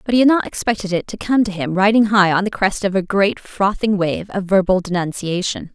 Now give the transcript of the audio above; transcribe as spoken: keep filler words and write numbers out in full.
But he had not expected it to come to him riding high on the crest of a great frothing wave of verbal denunciation.